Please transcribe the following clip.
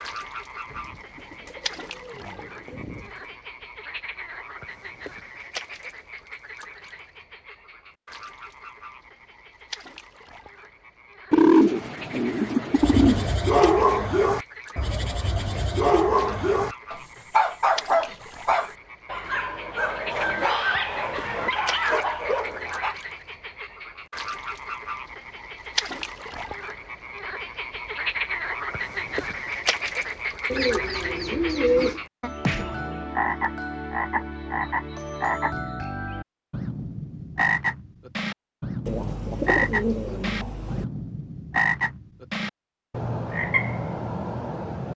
(no speech)